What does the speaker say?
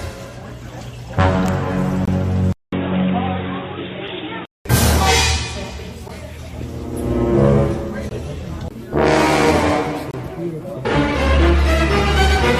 (no speech)